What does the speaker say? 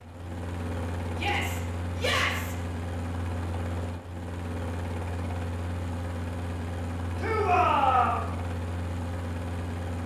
Yes! Yes!